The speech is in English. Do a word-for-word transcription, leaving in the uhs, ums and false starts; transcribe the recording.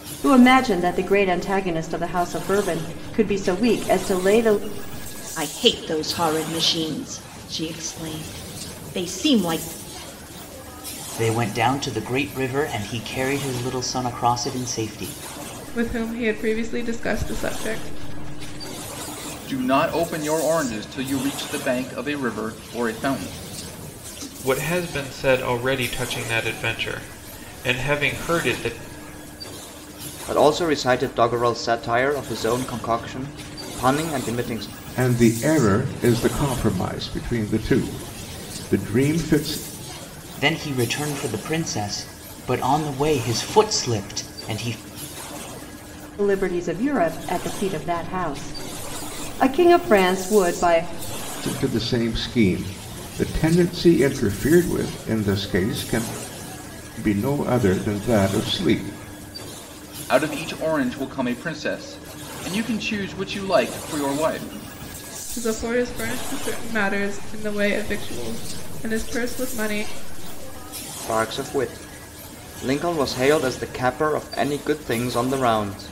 Who imagined that the great antagonist of the House of Bourbon could be so weak as to lay the... I hate those horrid machines, she exclaimed. They seem like... They went down to the great river and he carried his little son across it in safety. With whom he had previously discussed the subject. Do not open your oranges till you reach the bank of a river or a fountain. What has been said already touching that adventure, and having heard it that... But also recited doggerel satire of his own concoction, punning and emitting... And the error is the compromise between the two. The dream fits... Then he returned for the princess, but on the way his foot slipped, and he... The liberties of Europe at the feet of that house. A king of France would, by... ...to the same scheme. The tendency interfered with in this case can be no other than that of sleep. Out of each orange will come a princess, and you can choose which you like for your wife. His afford is furnished with certain matters in the way of victuals, and his purse with money. Sparks of wit. Lincoln was hailed as the capper of any good things on the round.